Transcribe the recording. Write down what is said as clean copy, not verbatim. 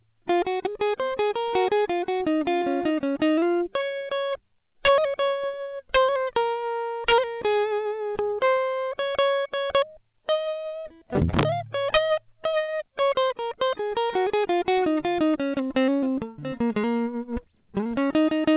(no speech)